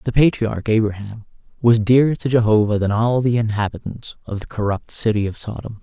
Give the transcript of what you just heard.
The patriarch Abraham was dearer to Jehovah than all the inhabitants of the corrupt city of Sodom.